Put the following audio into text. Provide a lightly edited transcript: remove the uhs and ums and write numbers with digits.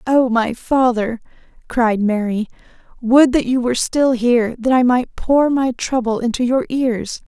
"Oh, my father," cried Mary, "would that you were still here, that I might pour my trouble into your ears."